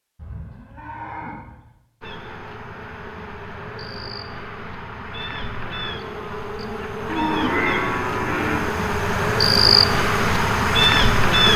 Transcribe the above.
(no speech)